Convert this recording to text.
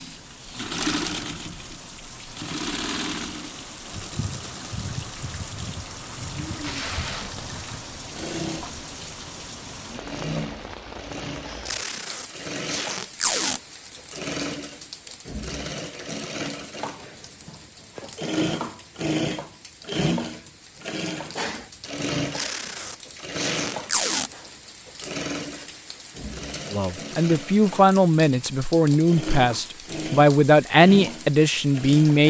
Wow. And the few final minutes before noon passed by without any addition being made